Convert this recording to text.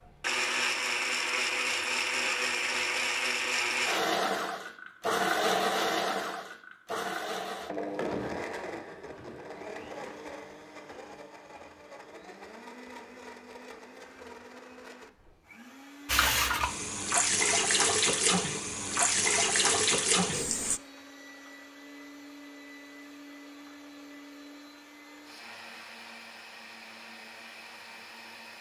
(no speech)